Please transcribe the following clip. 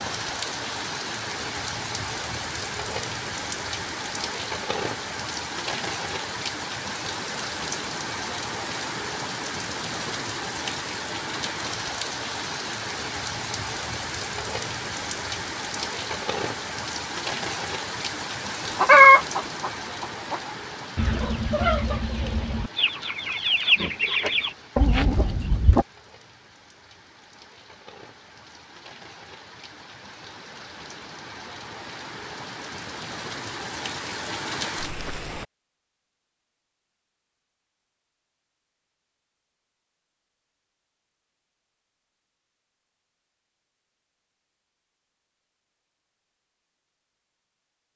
(no speech)